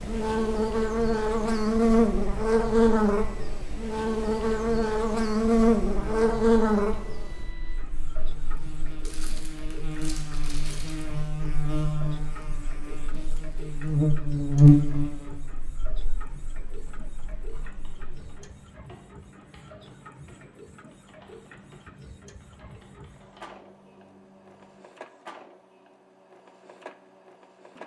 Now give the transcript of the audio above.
(no speech)